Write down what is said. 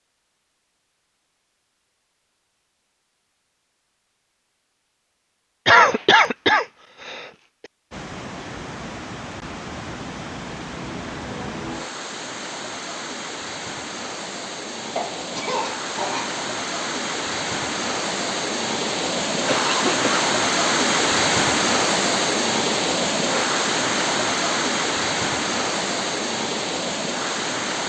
(no speech)